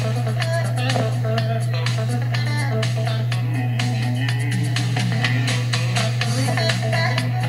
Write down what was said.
(no speech)